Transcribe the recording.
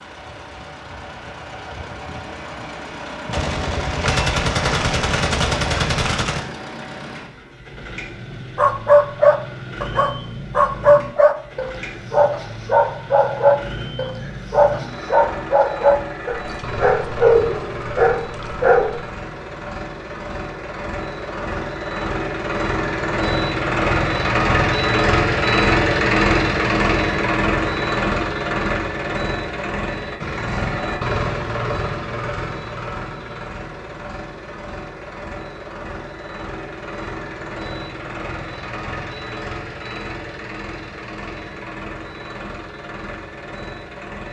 (no speech)